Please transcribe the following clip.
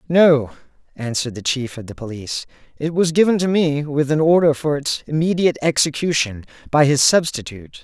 "No," answered the chief of the police. "It was given to me with an order for its immediate execution by his substitute,